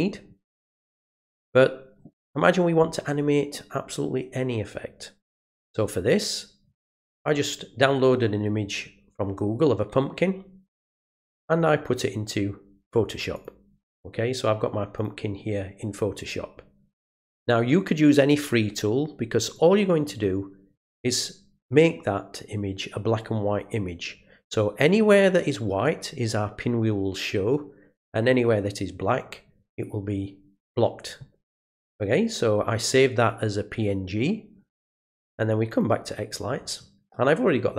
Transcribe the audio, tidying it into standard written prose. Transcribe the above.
need. But imagine we want to animate absolutely any effect. So for this, I just downloaded an image from Google of a pumpkin and I put it into Photoshop. Okay, so I've got my pumpkin here in Photoshop. Now you could use any free tool because all you're going to do is make that image a black and white image. So anywhere that is white is our pinwheel will show, and anywhere that is black, it will be blocked. Okay, so I saved that as a PNG, and then we come back to Xlights, and I've already got